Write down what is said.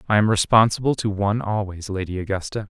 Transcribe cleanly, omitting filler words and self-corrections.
I am responsible to one always, Lady Augusta.